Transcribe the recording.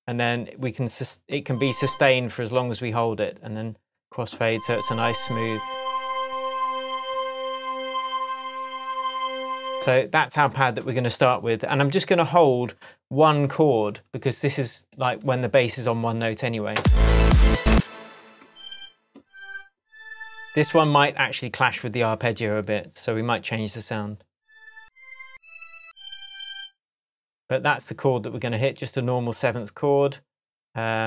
and then it can be sustained for as long as we hold it, and then crossfade, so it's a nice smooth. So that's our pad that we're going to start with, and I'm just going to hold one chord because this is like when the bass is on one note anyway. This one might actually clash with the arpeggio a bit, so we might change the sound. But that's the chord that we're going to hit, just a normal 7th chord.